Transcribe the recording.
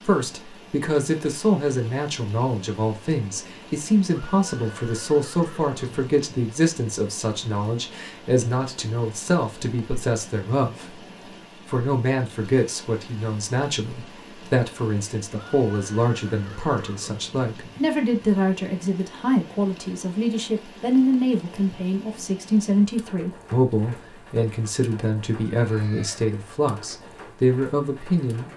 First, because if the soul has a natural knowledge of all things, it seems impossible for the soul so far to forget the existence of such knowledge as not to know itself to be possessed thereof. For no man forgets what he knows naturally, that, for instance, the whole is larger than the part and such like. Never did the writer exhibit higher qualities of leadership than in the naval campaign of 1673. Noble, and considered them to be ever in a state of flux, they were of opinion